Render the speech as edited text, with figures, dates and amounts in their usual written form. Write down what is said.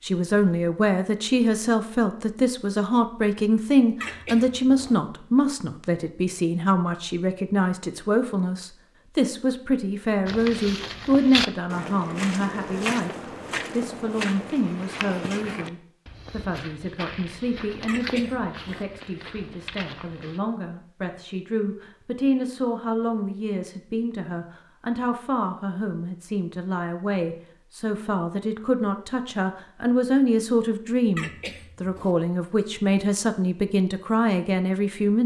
She was only aware that she herself felt that this was a heartbreaking thing, and that she must not let it be seen how much she recognized its woefulness. This was pretty fair Rosie, who had never done her harm in her happy life. This forlorn thing was her Rosie. The Fuzzies had gotten sleepy and had been bribed with XD free to stay up a little longer. Breath she drew, Bettina saw how long the years had been to her, and how far her home had seemed to lie away, so far that it could not touch her, and was only a sort of dream, the recalling of which made her suddenly begin to cry again every few minutes.